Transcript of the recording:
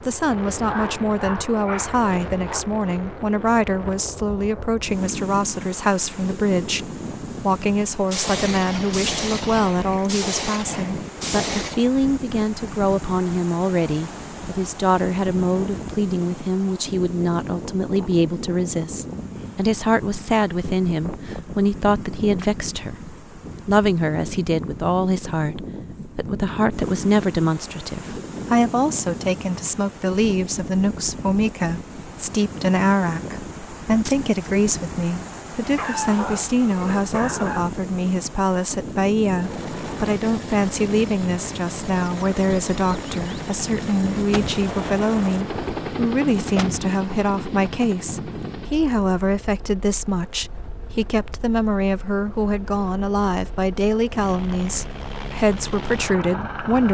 The sun was not much more than 2 hours high the next morning when a rider was slowly approaching Mr. Rossiter's house from the bridge, walking his horse like a man who wished to look well at all he was passing. But the feeling began to grow upon him already that his daughter had a mode of pleading with him which he would not ultimately be able to resist, and his heart was sad within him when he thought that he had vexed her, loving her as he did with all his heart, but with a heart that was never demonstrative. I have also taken to smoke the leaves of the Nux vomica, steeped in arak, and think it agrees with me. The Duke of San Cristino has also offered me his palace at Bahia, but I don't fancy leaving this just now, where there is a doctor, a certain Luigi Buffaloni, who really seems to have hit off my case. He, however, effected this much. He kept the memory of her who had gone alive by daily calumnies. Heads were protruded, wondering